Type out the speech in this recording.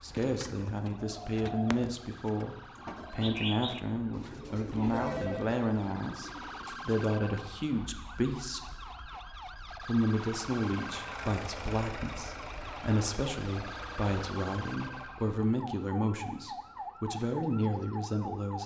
Scarcely had he disappeared in the mist before, panting after him with open mouth and glaring eyes, there darted a huge beast from the medicinal reach by its blackness, and especially by its riding or vermicular motions, which very nearly resemble those